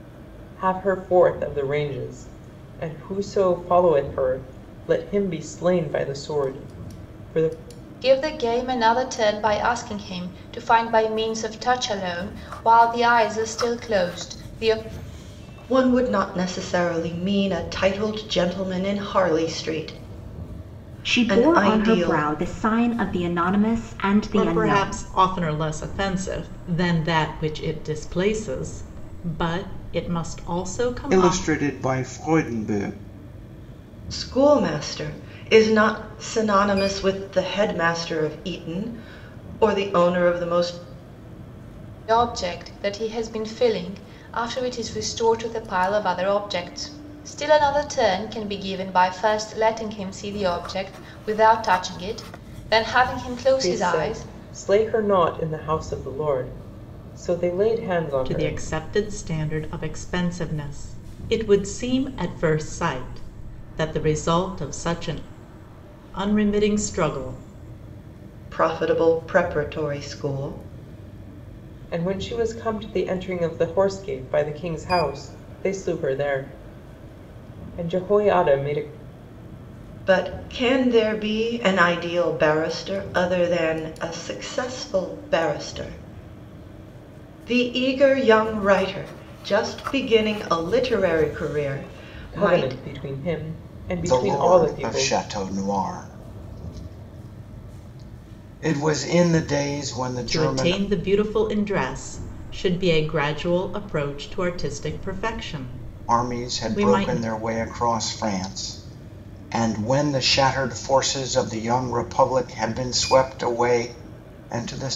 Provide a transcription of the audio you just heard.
Have her forth of the ranges, and whoso followeth her, let him be slain by the sword. Give the game another turn by asking him to find by means of touch alone, while the eyes are still closed. One would not necessarily mean a titled gentleman in Harley Street. She bore on her brow the sign of the anonymous and the unknown. Perhaps oftener less offensive than that which it displaces, but it must also come illustrated by Freudenberg. Schoolmaster is not synonymous with the headmaster of Eton, or the owner of the most... The object that he has been filling after it is restored to the pile of other objects. Still another turn can be given by first letting him see the object without touching it, then having him close his eyes. Slay her not in the house of the Lord. So they laid hands on her. To the accepted standard of expensiveness, it would seem at first sight that the result of such an unremitting struggle, profitable preparatory school. And when she was come to the entering of the horse gate by the king's house, they slew her there. And Jehoiada made a... But can there be an ideal barrister other than a successful barrister? The eager young writer, just beginning a literary career, might... between him and between all the people. The Lord of Chateau Noir. It was in the days when the German... To attain the beautiful in dress should be a gradual approach to artistic perfection. Armies had broken their way across France, and when the shattered forces of the young republic had been swept away, and to the